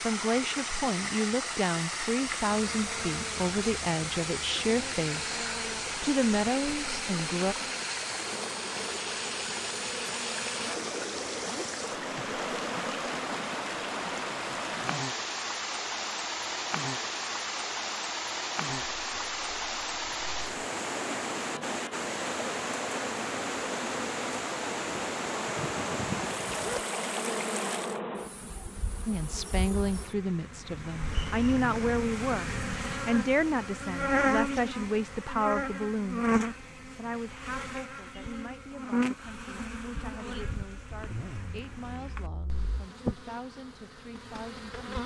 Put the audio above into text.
From Glacier Point, you look down 3,000 feet over the edge of its sheer face to the meadows and and spangling through the midst of them. I knew not where we were, and dared not descend, lest I should waste the power of the balloon. But I was half hopeful that we might be above the country from which I had originally started. 8 miles long, from 2,000 to 3,000 feet.